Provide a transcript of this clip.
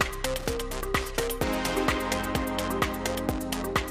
(no speech)